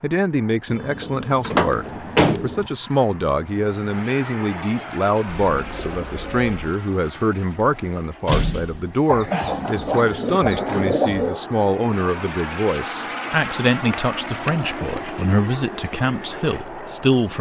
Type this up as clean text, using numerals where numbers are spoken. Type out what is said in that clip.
A Dandy makes an excellent house bark. For such a small dog, he has an amazingly deep, loud bark, so that the stranger, who has heard him barking on the far side of the door, is quite astonished when he sees the small owner of the big voice. Accidentally touched the French boy on her visit to Camp's Hill, still from